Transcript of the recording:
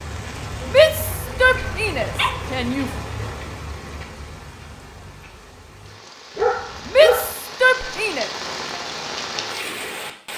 Mr. Penis, can you... Mr. Penis!